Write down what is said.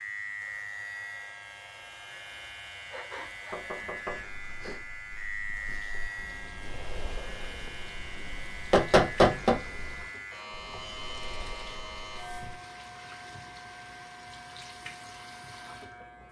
(no speech)